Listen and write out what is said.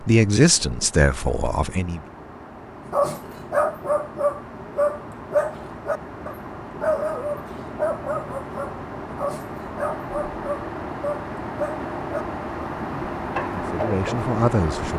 The existence, therefore, of any consideration for others should